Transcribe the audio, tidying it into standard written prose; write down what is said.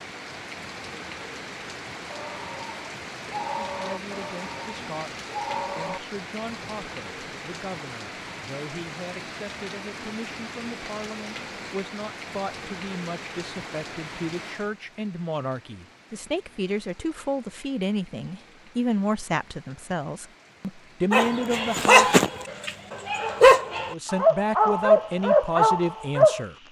Argued against the Scots, and Sir John Cochrane, the governor, though he had accepted of a permission from the Parliament, was not thought to be much disaffected to the Church and monarchy. The snake feeders are too full to feed anything, even more sap to themselves. Demanded of the House, was sent back without any positive answer.